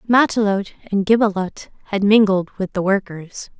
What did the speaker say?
Matelote and Gibelotte had mingled with the workers.